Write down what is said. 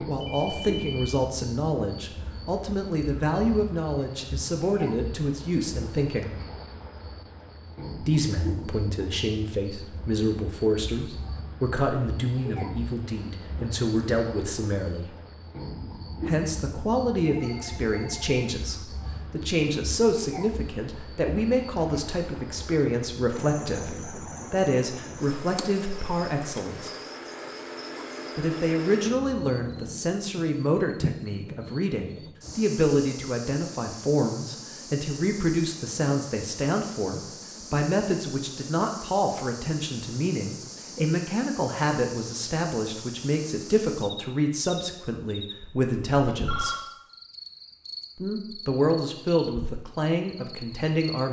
While all thinking results in knowledge, ultimately the value of knowledge is subordinate to its use in thinking. These men, pointing to the shamefaced, miserable foresters, were caught in the doing of an evil deed, and so were dealt with summarily. Hence, the quality of the experience changes. The change is so significant that we may call this type of experience reflective. That is, reflective par excellence. But if they originally learned the sensory-motor technique of reading, the ability to identify forms and to reproduce the sounds they stand for, by methods which did not call for attention to meaning, a mechanical habit was established which makes it difficult to read subsequently with intelligence. The world is filled with the clang of contending armies.